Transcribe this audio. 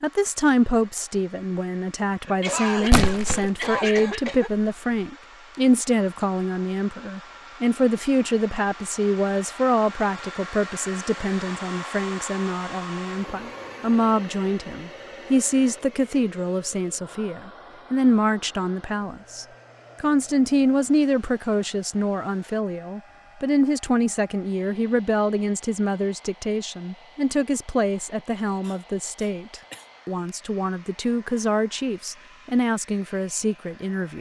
At this time Pope Stephen, when attacked by the same enemy, sent for aid to Pippin the Frank, instead of calling on the emperor, and for the future the papacy was, for all practical purposes, dependent on the Franks and not on the empire. A mob joined him. He seized the Cathedral of St. Sophia, and then marched on the palace. Constantine was neither precocious nor unfilial, but in his 22nd year he rebelled against his mother's dictation, and took his place at the helm of the state, once to one of the two Khazar chiefs, and asking for a secret interview.